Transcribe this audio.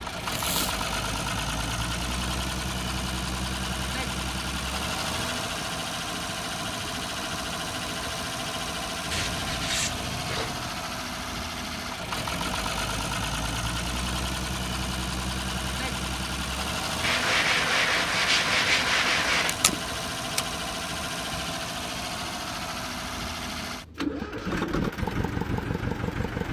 (no speech)